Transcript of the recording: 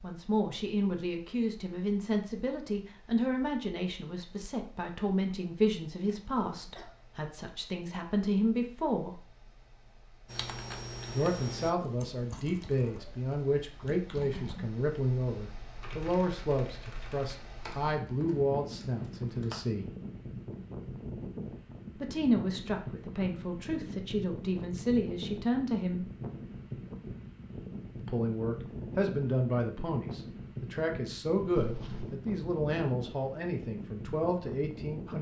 Once more she inwardly accused him of insensibility, and her imagination was beset by tormenting visions of his past. Had such things happened to him before? North and south of us are deep bays, beyond which great glaciers come rippling over the lower slopes to thrust high blue-walled snouts into the sea. Bettina was struck with the painful truth that she looked even silly as she turned to him. Pulling work has been done by the ponies. The track is so good that these little animals haul anything from 12 to 1800